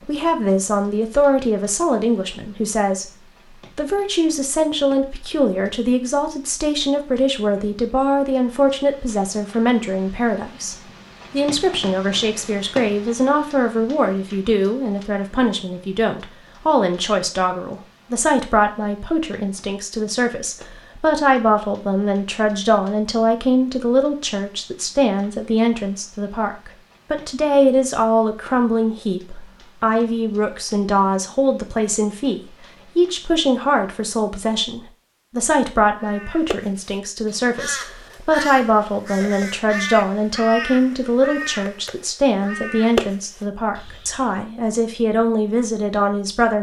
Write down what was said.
We have this on the authority of a solid Englishman, who says, "The virtues essential and peculiar to the exalted station of British worthy debar the unfortunate possessor from entering paradise." The inscription over Shakespeare's grave is an offer of reward if you do, and a threat of punishment if you don't, all in choice doggerel. The sight brought my poacher instincts to the surface, but I bottled them and trudged on until I came to the little church that stands at the entrance to the park. But today it is all a crumbling heap. Ivy, rooks, and daws hold the place in fee, each pushing hard for sole possession. The sight brought my poacher instincts to the surface, but I bottled them and trudged on until I came to the little church that stands at the entrance to the park. It's high, as if he had only visited on his brother